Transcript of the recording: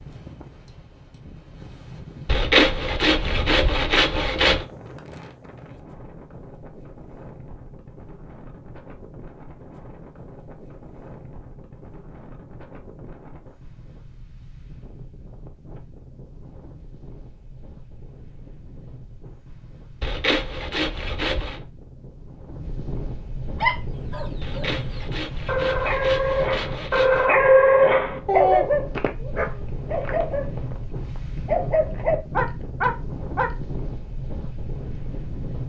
(no speech)